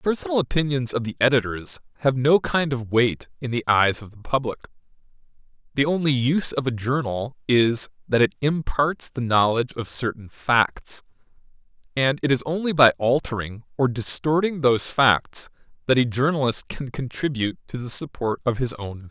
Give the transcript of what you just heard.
Personal opinions of the editors have no kind of weight in the eyes of the public. The only use of a journal is that it imparts the knowledge of certain facts, and it is only by altering or distorting those facts that a journalist can contribute to the support of his own